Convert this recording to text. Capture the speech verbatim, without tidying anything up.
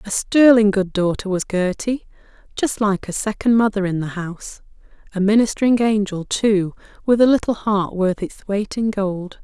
A sterling good daughter was Gertie, just like a second mother in the house. A ministering angel, too, with a little heart worth its weight in gold.